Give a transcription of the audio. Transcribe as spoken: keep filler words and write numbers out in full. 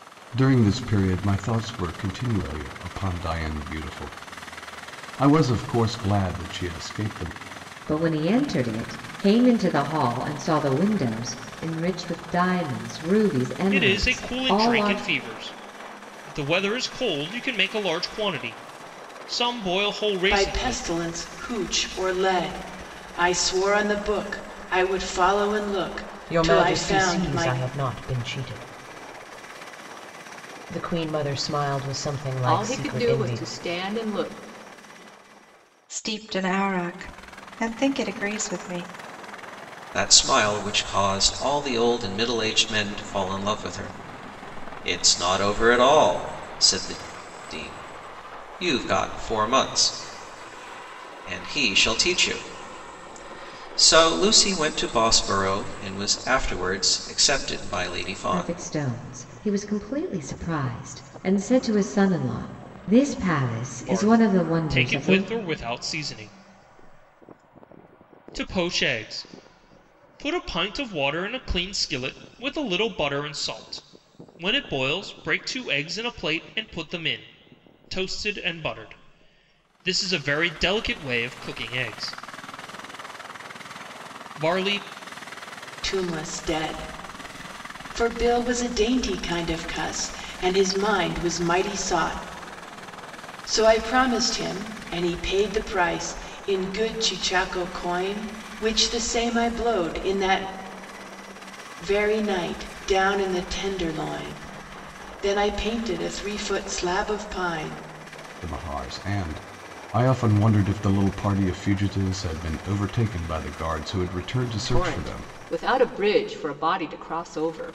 During this period, my thoughts were continually upon Diane the Beautiful. I was, of course, glad that she had escaped them. But when he entered it, came into the hall, and saw the windows enriched with diamonds, rubies, emeralds... It is a cooling drink in fevers. If the weather is cold, you can make a large quantity. Some boil whole raisins. By pestilence, hooch, or lead, I swore on the book I would follow and look, Your till Majesty I found sees my... I have not been cheated. The Queen Mother smiled with something like All he could do envy. was to stand and look. Steeped in Auroch, and think it agrees with me. That smile which caused all the old and middle-aged men to fall in love with her. It's not over at all, said the Dean. You've got four months, and he shall teach you. So Lucy went to Bosborough and was afterwards accepted by Lady Fawn. Perfect stones. He was completely surprised, and said to his son-in-law, "This palace is one of the wonders Take it with or without seasoning. To poach eggs. Put a pint of water in a clean skillet, with a little butter and salt. When it boils, break two eggs in a plate and put them in, toasted and buttered. This is a very delicate way of cooking eggs. Barley. Tombless dead. For Bill was a dainty kind of cuss, and his mind was mighty sot. So I promised him, and he paid the price in good Chichaco coin, which the same I blowed in that very night down in the Tenderloin. Then I painted a three-foot slab of pine. The Mahars, and I often wondered if the little party of fugitives had been overtaken by the guards who had returned to search for them. Without a bridge for a body to cross over,